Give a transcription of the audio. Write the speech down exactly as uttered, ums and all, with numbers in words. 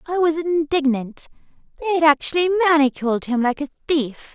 I was indignant. They had actually manicured him like a thief.